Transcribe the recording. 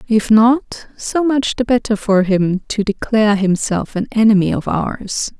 If not, so much the better for him to declare himself an enemy of ours.